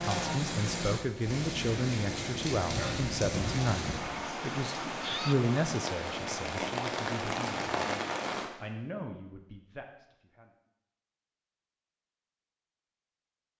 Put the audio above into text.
Constance then spoke of giving the children the extra 2 hours from 7 to 9. It was really necessary, she said, if she was to do her duty to her neighbors. I know you would be vexed if you hadn't.